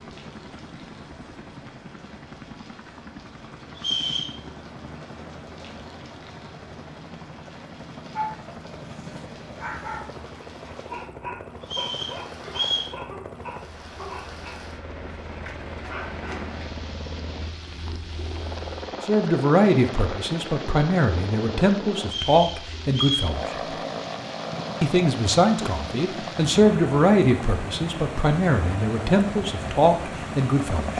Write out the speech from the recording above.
Served a variety of purposes, but primarily they were temples of talk and good fellowship. Things besides coffee, and served a variety of purposes, but primarily they were temples of talk and good fellowship.